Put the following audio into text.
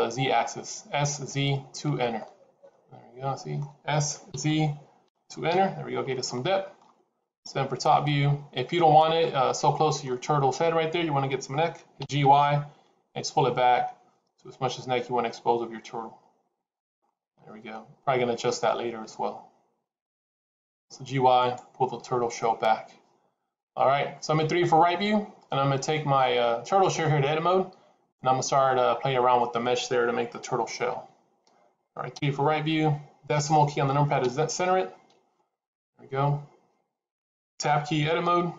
z-axis, S, Z to enter. There we go, see, S, Z to enter. There we go, get us some depth. Same for top view. If you don't want it so close to your turtle's head right there, you want to get some neck, hit GY, and just pull it back to as much as neck you want to expose of your turtle. There we go. Probably going to adjust that later as well. So GY, pull the turtle shell back. All right, so I'm in 3 for right view, and I'm going to take my turtle shell here to edit mode, and I'm going to start playing around with the mesh there to make the turtle shell. All right, 3 for right view, decimal key on the number pad is center it. There we go. Tab key, edit mode.